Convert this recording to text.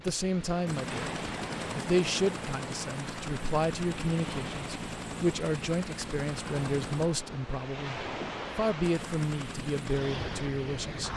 At the same time, my dear, if they should condescend to reply to your communications, which our joint experience renders most improbable, far be it from me to be a barrier to your wishes.